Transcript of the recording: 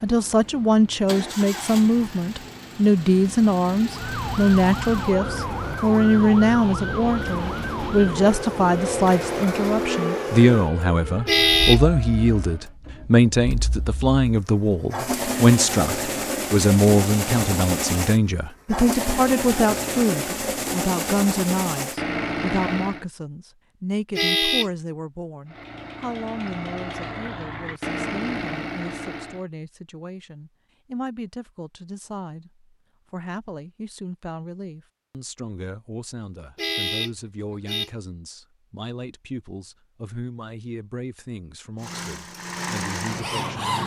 until such a one chose to make some movement. No deeds in arms, no natural gifts, nor any renown as an orator would have justified the slightest interruption. The Earl, however, although he yielded, maintained that the flying of the wall, when struck, was a more than counterbalancing danger. But they departed without food, without guns or knives, without moccasins, naked and poor as they were born. How long the nerves of Hayward would have sustained him in this extraordinary situation, it might be difficult to decide, for happily he soon found relief. Stronger or sounder than those of your young cousins, my late pupils, of whom I hear brave things from Oxford, and in whose affection